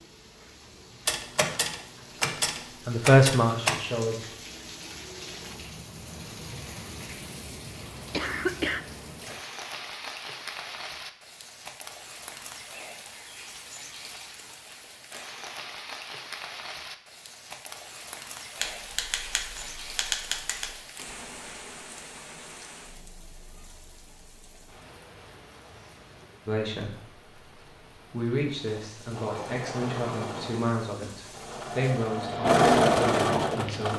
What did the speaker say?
And the first march should show us glacier. We reached this and got excellent travelling for 2 miles of it. Paved roads are and so